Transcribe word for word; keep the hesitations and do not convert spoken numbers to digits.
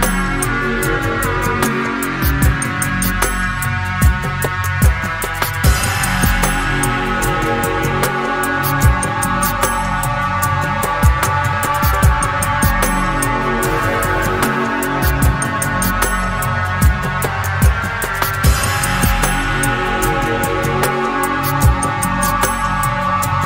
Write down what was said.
(no speech)